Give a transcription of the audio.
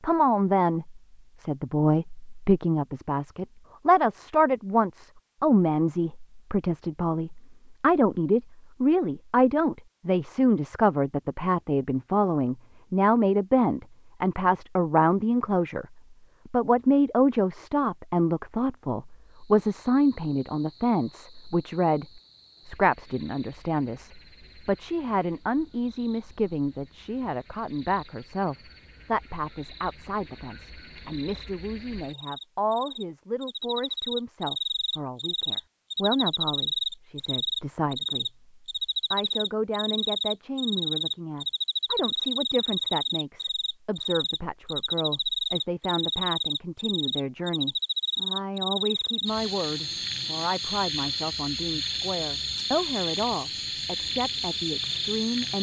"Come on, then," said the boy, picking up his basket. "Let us start at once." "Oh, Mamsie," protested Polly, "I don't need it. Really, I don't." They soon discovered that the path they had been following now made a bend and passed around the enclosure. But what made Ojo stop and look thoughtful was a sign painted on the fence, which read, Scraps didn't understand this, but she had an uneasy misgiving that she had a cotton back herself. "That path is outside the fence, and Mr. Woozy may have all his little forest to himself for all we care." "Well now, Polly," she said decidedly, "I shall go down and get that chain we were looking at." "I don't see what difference that makes," observed the Patchwork Girl, as they found the path and continued their journey. "I always keep my word, for I pride myself on being square." "No hair at all, except at the extreme and